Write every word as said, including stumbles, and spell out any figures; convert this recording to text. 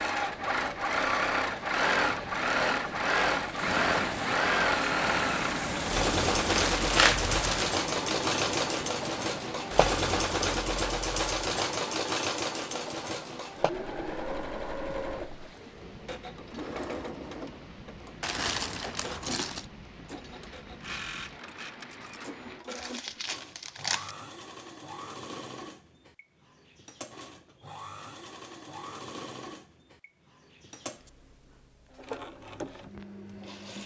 (no speech)